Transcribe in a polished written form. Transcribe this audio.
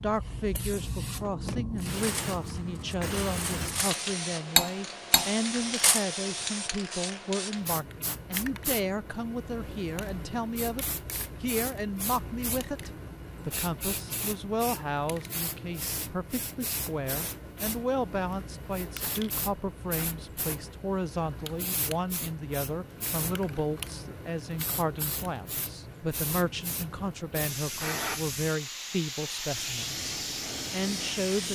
dark figures were crossing and recrossing each other on this puzzling gangway, and in the shadows some people were embarking. And you dare come with her here and tell me of it? Here and mock me with it? The compass was well housed in a case perfectly square, and well balanced by its 2 copper frames placed horizontally, one in the other, from little bolts as in Cardan's lamps. But the merchant and contraband hookers were very feeble specimens, and showed